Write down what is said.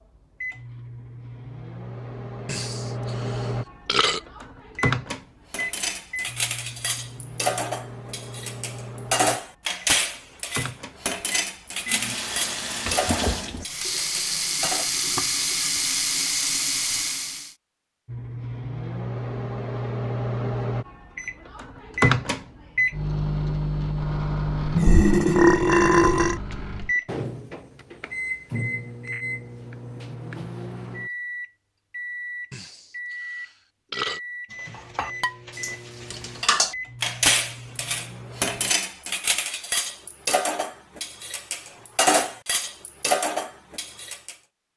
(no speech)